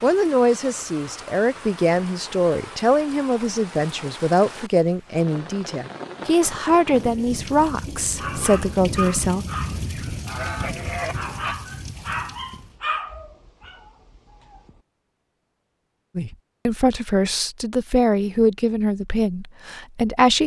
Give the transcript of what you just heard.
When the noise has ceased, Eric began his story, telling him of his adventures without forgetting any detail. "He is harder than these rocks," said the girl to herself. In front of her stood the fairy who had given her the pin, and as she